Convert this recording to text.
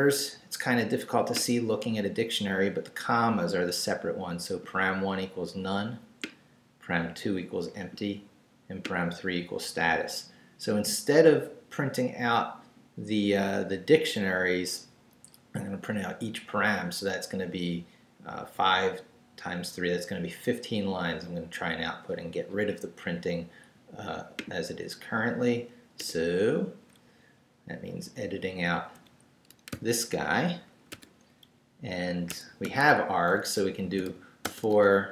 It's kind of difficult to see looking at a dictionary, but the commas are the separate ones. So param1 equals none, param2 equals empty, and param3 equals status. So instead of printing out the dictionaries, I'm going to print out each param. So that's going to be 5 times 3. That's going to be 15 lines. I'm going to try and output and get rid of the printing as it is currently. So that means editing out this guy, and we have args, so we can do for